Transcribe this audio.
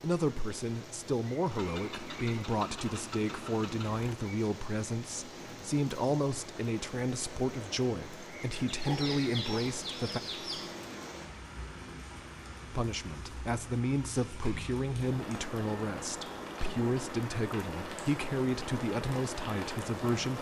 Another person, still more heroic, being brought to the stake for denying the real presence, seemed almost in a transport of joy, and he tenderly embraced the punishment as the means of procuring him eternal rest. Purest integrity, he carried to the utmost height his aversion